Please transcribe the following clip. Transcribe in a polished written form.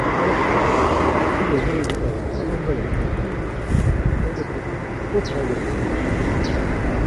(no speech)